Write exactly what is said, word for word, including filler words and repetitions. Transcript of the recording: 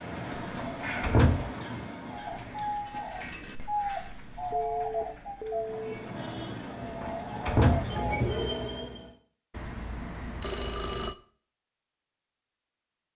(no speech)